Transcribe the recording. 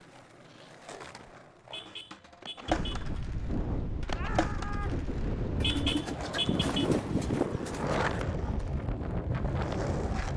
(no speech)